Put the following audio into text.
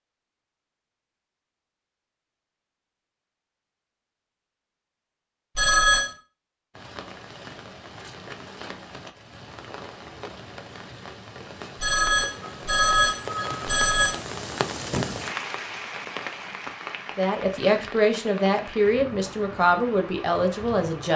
That at the expiration of that period, Mr. Micawber would be eligible as a judge